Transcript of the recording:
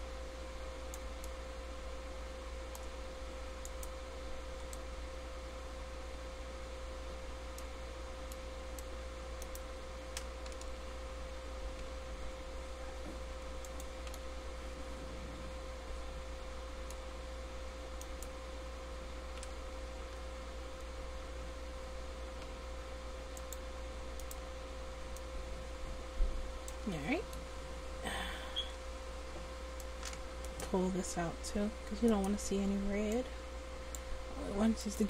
Alright. Pull this out too, because you don't want to see any red. All it wants is the